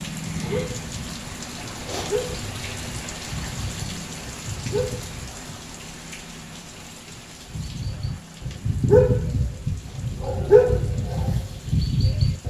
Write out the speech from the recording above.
(no speech)